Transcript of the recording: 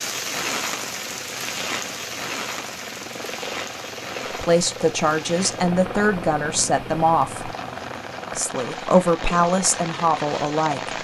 Placed the charges, and the third gunner set them off over palace and hovel alike.